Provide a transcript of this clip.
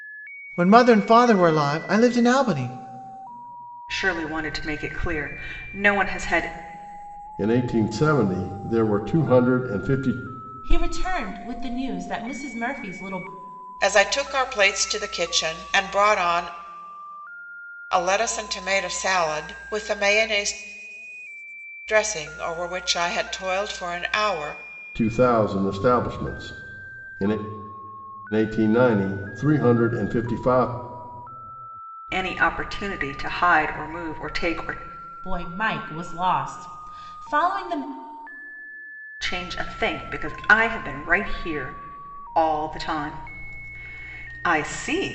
When Mother and Father were alive, I lived in Albany. Shirley wanted to make it clear. No one has had... In 1870, there were 250... He returned with the news that Mrs. Murphy's little... As I took our plates to the kitchen and brought on a lettuce and tomato salad with a mayonnaise dressing over which I had toiled for an hour... 2,000 establishments. In 1890, 355... Any opportunity to hide or move or take or... Boy Mike was lost. Following the... change a thing because I have been right here all the time. I see.